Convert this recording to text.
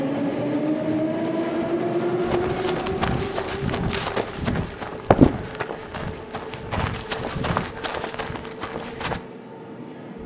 (no speech)